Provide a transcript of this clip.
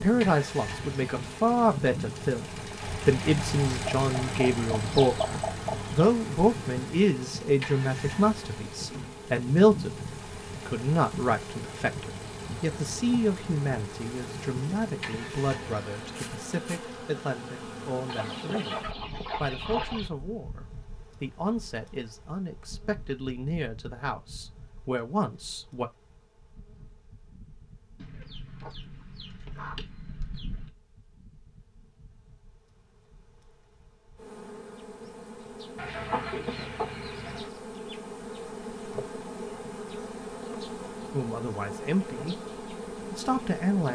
Paradise Lost would make a far better film than Ibsen's John Gabriel Borkman, though Borkman is a dramatic masterpiece, and Milton could not write to perfect it. Yet the Sea of Humanity is dramatically blood brother to the Pacific, Atlantic, or Mediterranean. By the fortunes of war, the onset is unexpectedly near to the house, where once what otherwise empty. Stop to analyze